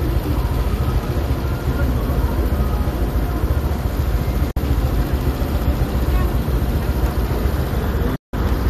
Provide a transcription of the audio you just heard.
(no speech)